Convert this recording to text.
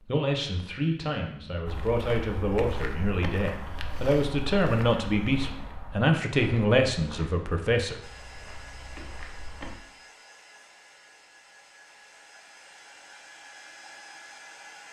No less than 3 times I was brought out of the water nearly dead, but I was determined not to be beaten, and after taking lessons of a professor,